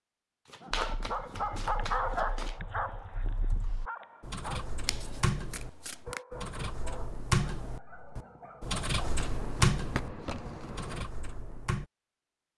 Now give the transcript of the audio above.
(no speech)